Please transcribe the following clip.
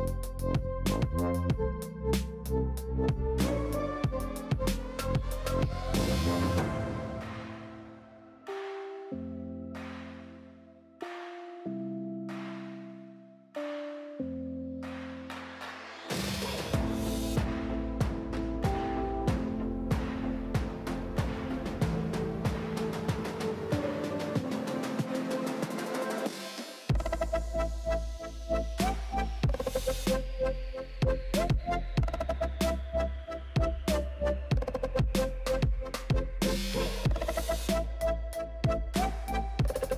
(no speech)